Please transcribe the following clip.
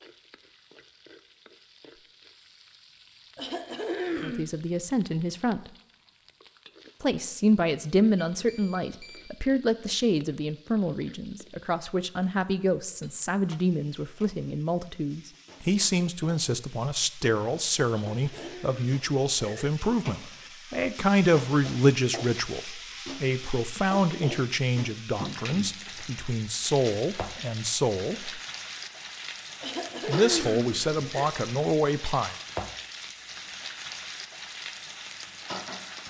Trophies of the ascent in his front. Place, seen by its dim and uncertain light, appeared like the shades of the infernal regions, across which unhappy ghosts and savage demons were flitting in multitudes. He seems to insist upon a sterile ceremony of mutual self-improvement, a kind of religious ritual, a profound interchange of doctrines between soul and soul. In this hole we set a block of Norway pine.